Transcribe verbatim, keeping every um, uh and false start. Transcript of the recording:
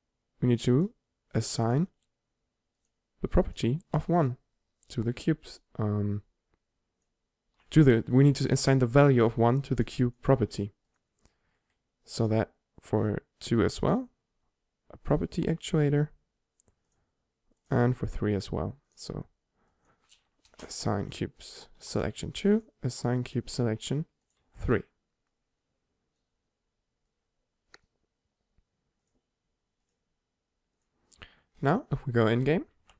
we need to assign the property of one to the cubes. Um, to the we need to assign the value of one to the cube property. So that for two as well, a property actuator, and for three as well. So assign cubes selection two, assign cube selection three. Now, if we go in game